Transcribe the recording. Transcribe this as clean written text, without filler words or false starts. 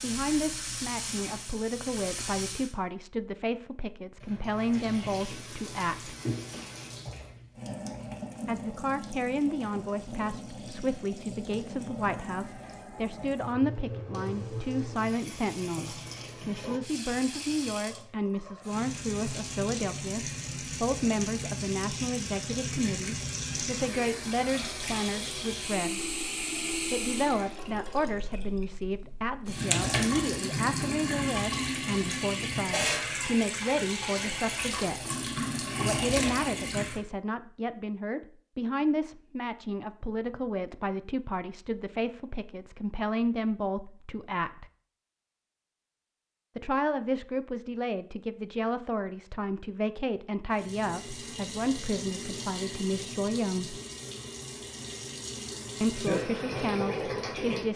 Behind this snatching of political wit by the two parties stood the faithful pickets, compelling them both to act. As the car carrying the envoys passed swiftly through the gates of the White House, there stood on the picket line 2 silent sentinels, Miss Lucy Burns of New York and Mrs. Lawrence Lewis of Philadelphia, both members of the National Executive Committee, with a great lettered banner which read, "It developed that orders had been received at the jail immediately after his arrest and before the trial to make ready for the suffragettes." What did it matter that their case had not yet been heard? Behind this matching of political wits by the two parties stood the faithful pickets, compelling them both to act. The trial of this group was delayed to give the jail authorities time to vacate and tidy up, as one prisoner confided to Miss Joy Young. To official channels, his